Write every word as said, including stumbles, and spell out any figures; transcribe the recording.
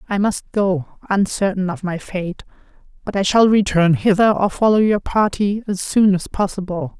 I must go, uncertain of my fate, but I shall return hither or follow your party as soon as possible.